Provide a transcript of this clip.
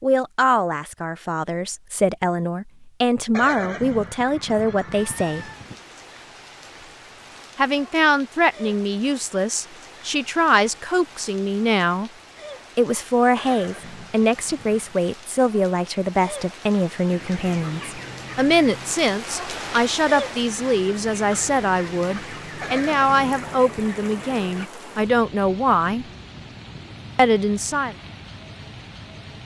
"We'll all ask our fathers," said Eleanor, "and tomorrow we will tell each other what they say." Having found threatening me useless, she tries coaxing me now. It was Flora Hayes, and next to Grace Waite, Sylvia liked her the best of any of her new companions. A minute since, I shut up these leaves as I said I would, and now I have opened them again. I don't know why. Headed in silence.